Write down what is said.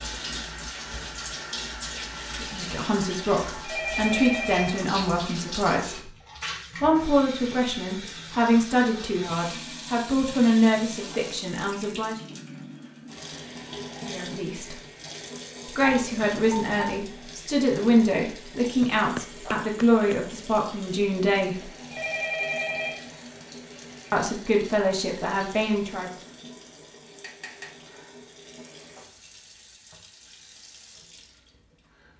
Hunter's Rock and treated them to an unwelcome surprise. One poor little freshman, having studied too hard, had brought on a nervous affliction and was obliged to be released. Grace, who had risen early, stood at the window, looking out at the glory of the sparkling June day. Hearts of good fellowship that had vainly tried